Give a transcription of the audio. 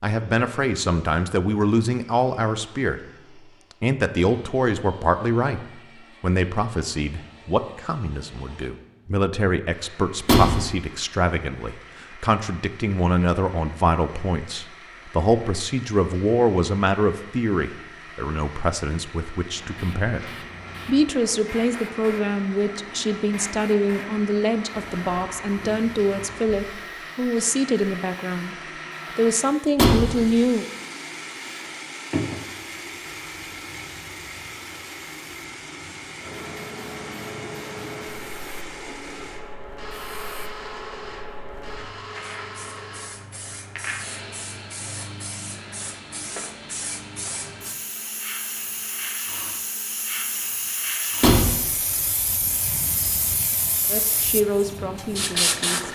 I have been afraid sometimes that we were losing all our spirit, and that the old Tories were partly right when they prophesied what communism would do. Military experts prophesied extravagantly, contradicting one another on vital points. The whole procedure of war was a matter of theory. There were no precedents with which to compare it. Beatrice replaced the program which she'd been studying on the ledge of the box and turned towards Philip, who was seated in the background. There was something a little new. She rose promptly to her feet.